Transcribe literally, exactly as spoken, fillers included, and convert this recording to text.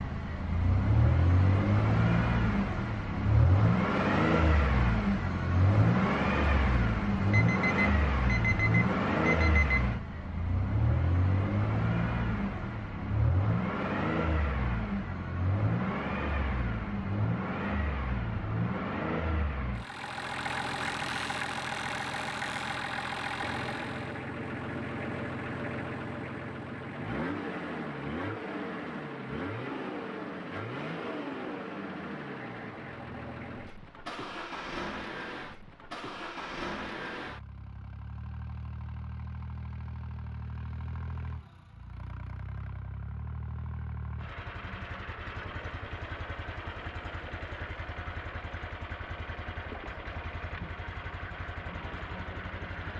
(no speech)